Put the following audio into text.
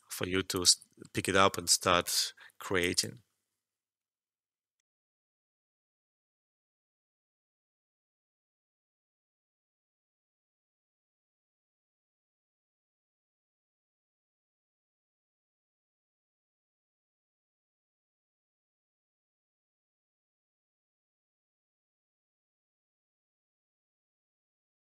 for you to pick it up and start creating.